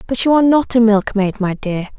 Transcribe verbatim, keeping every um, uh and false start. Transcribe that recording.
But you are not a milkmaid, my dear.